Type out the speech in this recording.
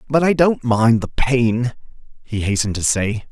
"But I don't mind the pain," he hastened to say.